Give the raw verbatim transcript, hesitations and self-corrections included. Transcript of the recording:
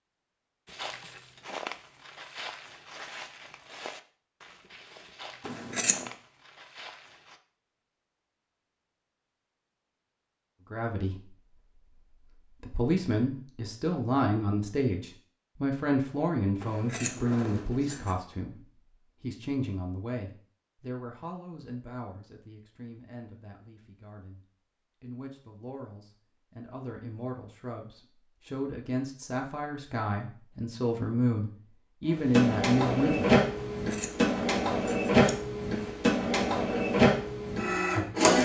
Gravity. The policeman is still lying on the stage. My friend Florian phones he's bringing the police costume. He's changing on the way. There were hollows and bowers at the extreme end of that leafy garden, in which the laurels and other immortal shrubs showed against sapphire sky and silver moon, even in that midwinter.